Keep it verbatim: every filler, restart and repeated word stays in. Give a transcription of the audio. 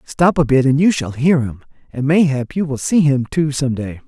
Stop a bit and you shall hear him, and mayhap you will see him too some day.